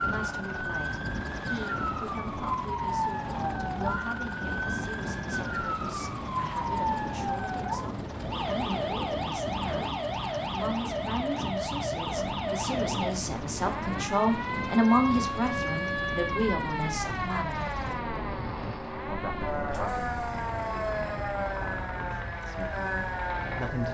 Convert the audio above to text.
Master replied, he can completely suit me, not having gained a serious insult towards a habit of controlling himself and converting his hand. Among his friends and associates, the seriousness and the self-control, and among his brethren, the agreeableness of manner. Hold on, we're talking. Let's make a